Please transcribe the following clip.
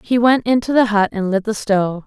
He went into the hut and lit the stove.